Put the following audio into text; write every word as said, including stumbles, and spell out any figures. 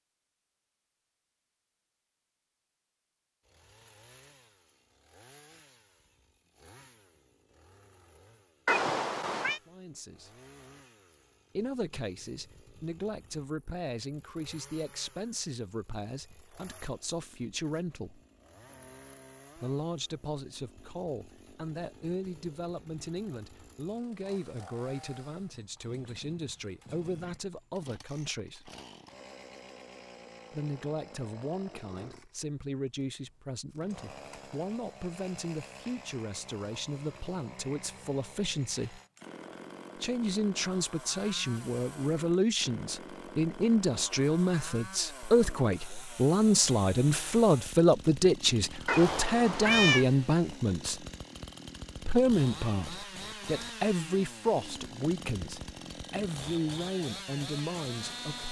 In other cases, neglect of repairs increases the expenses of repairs and cuts off future rental. The large deposits of coal and their early development in England long gave a great advantage to English industry over that of other countries. The neglect of one kind simply reduces present rental, while not preventing the future restoration of the plant to its full efficiency. Changes in transportation were revolutions in industrial methods. Earthquake, landslide and flood fill up the ditches or tear down the embankments. Permanent part, yet every frost weakens, every rain undermines a